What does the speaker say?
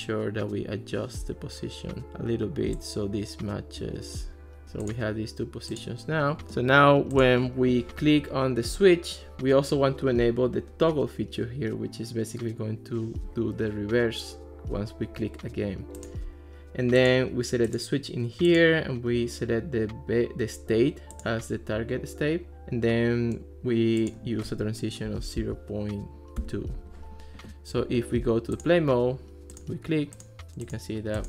sure that we adjust the position a little bit so this matches. So we have these two positions now. So now when we click on the switch, we also want to enable the toggle feature here, which is basically going to do the reverse once we click again. And then we select the switch in here and we select the state as the target state. And then we use a transition of 0.2. So if we go to the play mode, we click, you can see that